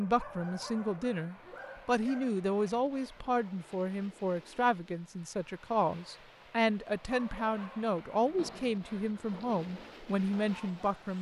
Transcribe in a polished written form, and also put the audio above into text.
Buckram a single dinner, but he knew there was always pardon for him for extravagance in such a cause, and a £10 note always came to him from home when he mentioned Buckram